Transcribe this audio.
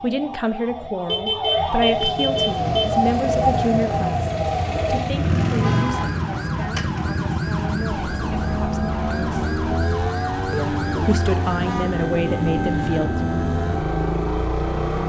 We didn't come here to quarrel, but I appeal to you, as members of the junior class, to think before you do something like that on this high morning of Pop's happiness." He stood eyeing them in a way that made them feel it.